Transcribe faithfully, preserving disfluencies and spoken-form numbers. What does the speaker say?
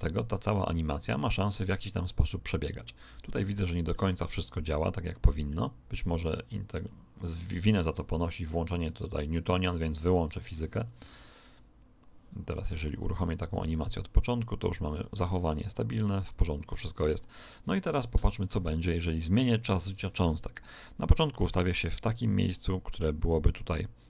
tego ta cała animacja ma szansę w jakiś tam sposób przebiegać. Tutaj widzę, że nie do końca wszystko działa tak jak powinno. Być może winę za to ponosi włączenie tutaj Newtonian, więc wyłączę fizykę. Teraz jeżeli uruchomię taką animację od początku, to już mamy zachowanie stabilne, w porządku, wszystko jest. No i teraz popatrzmy, co będzie, jeżeli zmienię czas życia cząstek. Na początku ustawię się w takim miejscu, które byłoby tutaj